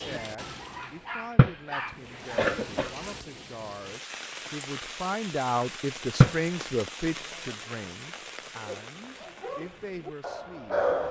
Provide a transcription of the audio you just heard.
said if I would let him go to one of the jars, he would find out if the springs were fit to drink and if they were sweet.